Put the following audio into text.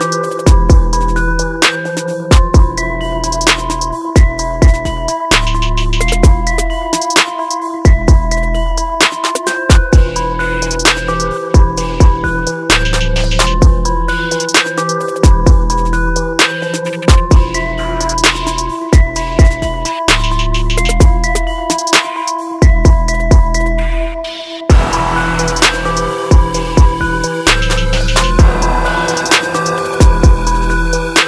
(no speech)